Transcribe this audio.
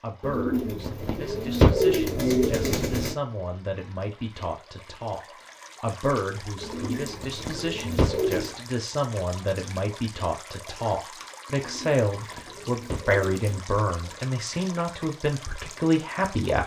A bird whose predispositions suggest to someone that it might be taught to talk. A bird whose predispositions suggest to someone that it might be taught to talk. But exhaled, were buried and burned, and they seem not to have been particularly happy after.